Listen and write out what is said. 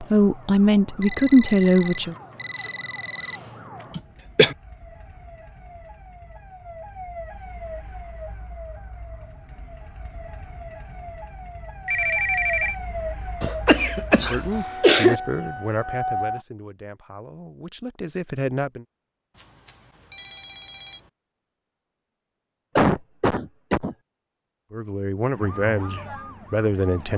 Oh, I meant we couldn't tell Overture. Certain, he whispered, when our path had led us into a damp hollow, which looked as if it had not been... burglary, one of revenge, rather than intentional.